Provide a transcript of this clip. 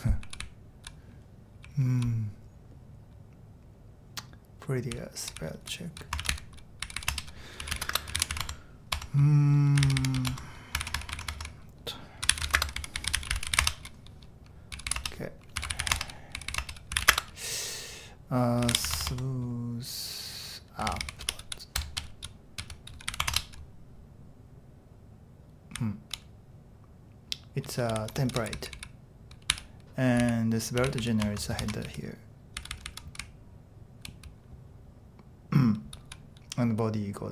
Pretty spell check. Okay. Smooth up. It's a template, and the Svelte generates a header here, and the body goes